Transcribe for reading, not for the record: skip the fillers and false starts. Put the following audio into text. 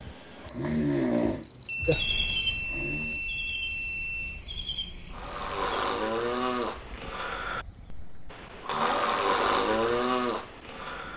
(no speech)